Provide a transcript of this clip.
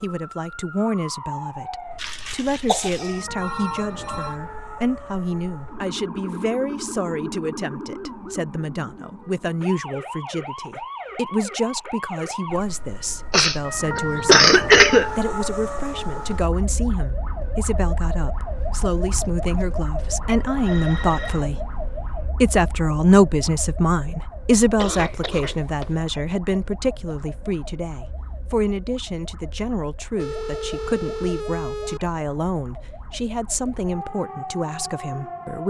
He would have liked to warn Isabel of it, to let her see at least how he judged for her, and how he knew. "I should be very sorry to attempt it," said the Madonna, with unusual frigidity. It was just because he was this, Isabel said to herself, that it was a refreshment to go and see him. Isabel got up, slowly smoothing her gloves and eyeing them thoughtfully. It's after all no business of mine. Isabel's application of that measure had been particularly free today, for in addition to the general truth that she couldn't leave Ralph to die alone, she had something important to ask of him.